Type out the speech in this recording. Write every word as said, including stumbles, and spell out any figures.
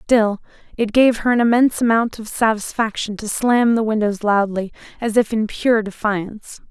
Still, it gave her an immense amount of satisfaction to slam the windows loudly, as if in pure defiance.